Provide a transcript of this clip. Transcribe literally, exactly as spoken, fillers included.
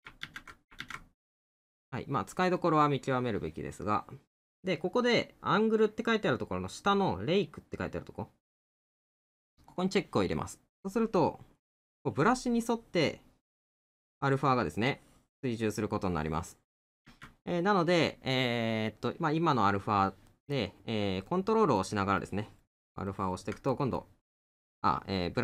はい。まあ、使いどころは見極めるべきですが。で、ここで、アングルって書いてあるところの下のレイクって書いてあるところ。ここにチェックを入れます。そうすると、ブラシに沿って、アルファがですね、追従することになります。えー、なので、えー、っと、まあ、今のアルファで、えー、コントロールをしながらですね、アルファを押していくと、今度、あ、えー、ブラ